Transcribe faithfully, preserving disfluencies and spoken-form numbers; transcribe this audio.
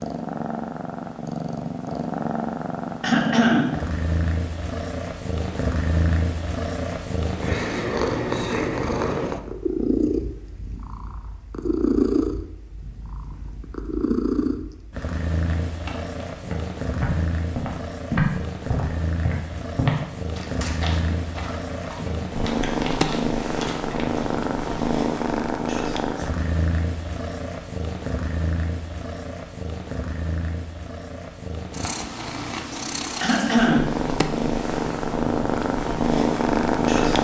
(no speech)